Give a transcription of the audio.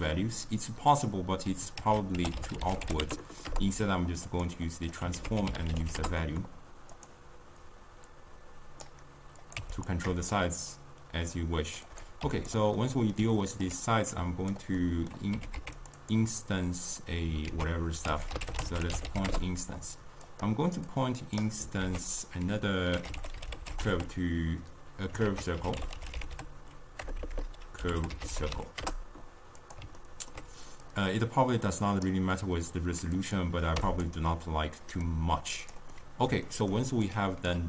values. It's possible, but it's probably too awkward. Instead, I'm just going to use the transform and use the value to control the size as you wish. Okay, so once we deal with this size, I'm going to instance a whatever stuff. So let's point instance. I'm going to point instance another curve to a curve circle. It probably does not really matter with the resolution, but I probably do not like too much. Okay, so once we have done